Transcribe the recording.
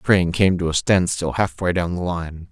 Train came to a standstill halfway down the line.